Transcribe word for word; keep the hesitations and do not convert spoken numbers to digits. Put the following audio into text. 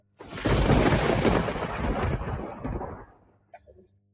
(no speech)